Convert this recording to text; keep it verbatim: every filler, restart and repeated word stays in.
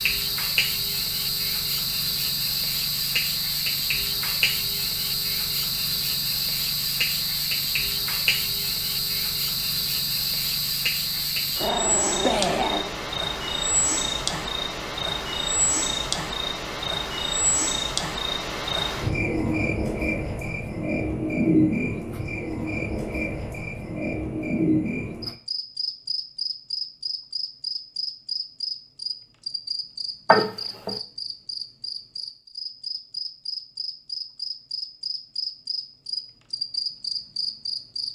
(no speech)